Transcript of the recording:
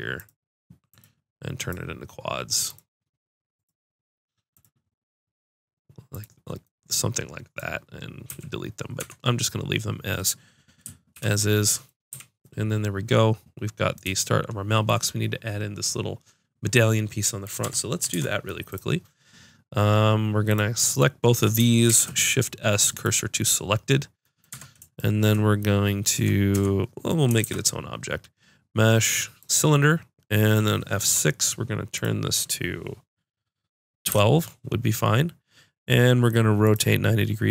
here and turn it into quads. Like something like that, and delete them, but I'm just going to leave them as is. And then there we go. We've got the start of our mailbox. We need to add in this little medallion piece on the front. So let's do that really quickly. We're going to select both of these, Shift S, cursor to selected. And then we're going to, well, we'll make it its own object. Mesh cylinder, and then F6. We're going to turn this to 12 would be fine. And we're going to rotate 90 degrees.